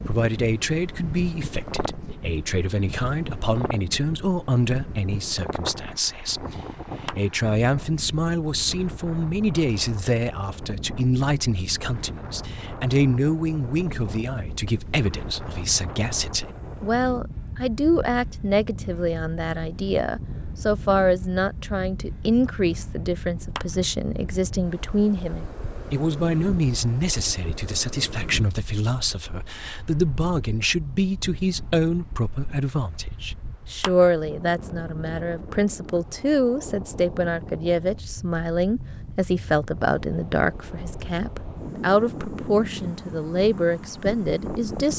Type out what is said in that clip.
provided a trade could be effected, a trade of any kind, upon any terms, or under any circumstances. A triumphant smile was seen for many days thereafter to enlighten his countenance, and a knowing wink of the eye to give evidence of his sagacity. Well, I do act negatively on that idea, so far as not trying to increase the difference of position existing between him and... It was by no means necessary to the satisfaction of the philosopher that the bargain should be to his own proper advantage. Surely that's not a matter of principle too, said Stepan Arkadyevitch, smiling, as he felt about in the dark for his cap. Out of proportion to the labor expended is